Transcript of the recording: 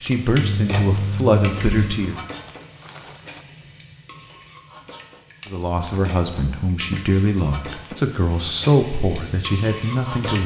She burst into a flood of bitter tears. The loss of her husband, whom she dearly loved. It's a girl so poor that she had nothing to